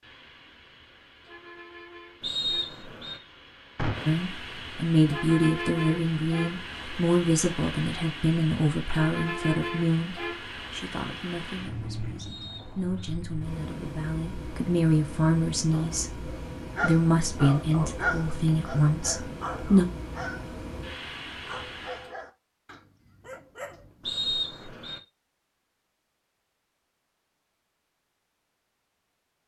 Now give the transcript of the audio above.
And made the beauty of the living green more visible than it had been in the overpowering flood of moon. She thought of nothing that was present. No gentleman out of the valley could marry a farmer's niece. There must be an end to the whole thing at once. No.